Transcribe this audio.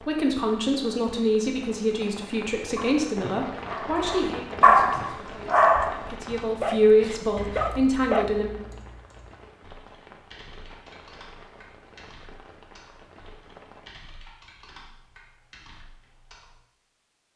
Wigan's conscience was not uneasy because he had used a few tricks against the miller. Why should he hate the pitiable, furious bull, entangled in him?